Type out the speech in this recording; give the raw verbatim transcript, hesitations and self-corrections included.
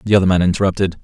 The other man interrupted.